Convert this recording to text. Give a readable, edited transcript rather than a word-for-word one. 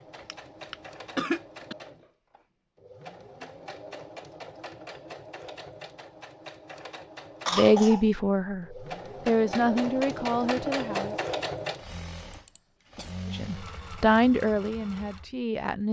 Vaguely before her, there was nothing to recall her to the house. Dined early and had tea at an